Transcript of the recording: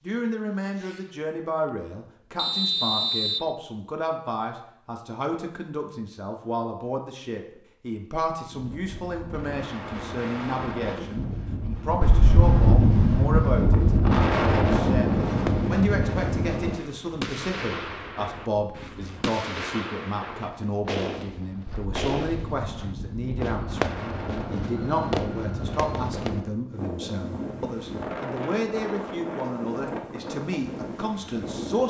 During the remainder of the journey by rail, Captain Spark gave Bob some good advice as to how to conduct himself while aboard the ship. He imparted some useful information concerning navigation, and promised to show Bob more about it as the voyage sailed. "When do you expect to get into the Southern Pacific?" asked Bob, as he thought of the secret map Captain Aubrey had given him. There were so many questions that needed answering, he did not know where to stop asking them of himself. Others, and the way they refute one another is to me a constant source